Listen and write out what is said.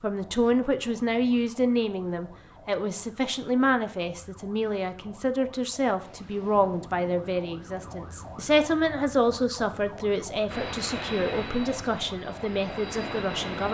From the tone which was now used in naming them, it was sufficiently manifest that Amelia considered herself to be wronged by their very existence. The Settlement has also suffered through its effort to secure open discussion of the methods of the Russian government.